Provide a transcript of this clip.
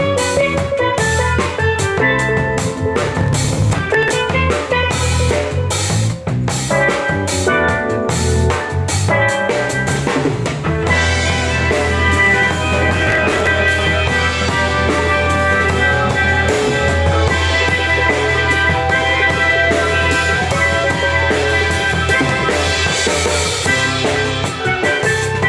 (no speech)